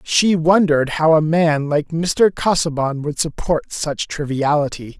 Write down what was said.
She wondered how a man like Mr. Casaubon would support such triviality.